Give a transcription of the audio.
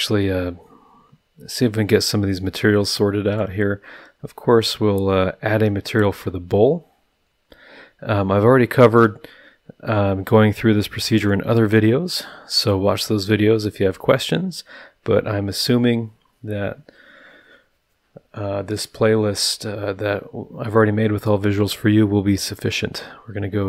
actually see if we can get some of these materials sorted out here. Of course, we'll add a material for the bowl. I've already covered going through this procedure in other videos, so watch those videos if you have questions, but I'm assuming that this playlist that I've already made with all visuals for you will be sufficient. We're going to go